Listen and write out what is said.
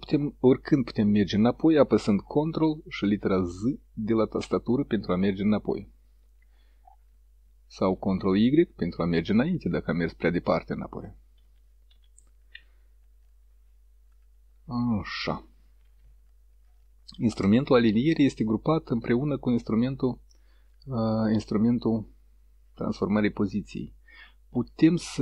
Oricând putem merge înapoi apăsând Ctrl și litera Z de la tastatură pentru a merge înapoi. Sau Ctrl Y pentru a merge înainte dacă am mers prea departe înapoi. Așa. Instrumentul alinierii este grupat împreună cu instrumentul transformării poziției. Putem să